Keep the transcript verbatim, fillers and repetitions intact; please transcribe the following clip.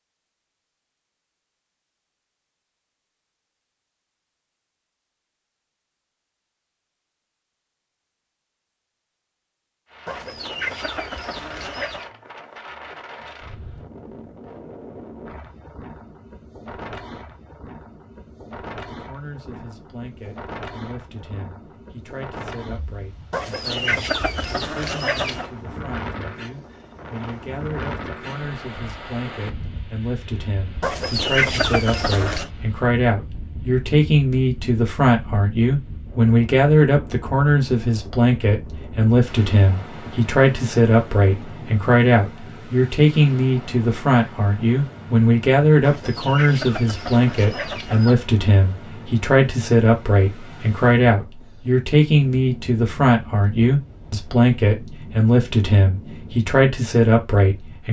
Corners of his blanket and lifted him. He tried to sit upright. He cried out, "You're taking me to the front, aren't you?" When we gathered up the corners of his blanket and lifted him, he tried to sit upright and cried out, "You're taking me to the front, aren't you?" When we gathered up the corners of his blanket and lifted him, he tried to sit upright and cried out, "You're taking me to the front, aren't you?" When we gathered up the corners of his blanket and lifted him, he tried to sit upright and cried out, "You're taking me to the front, aren't you?" His blanket and lifted him. He tried to sit upright and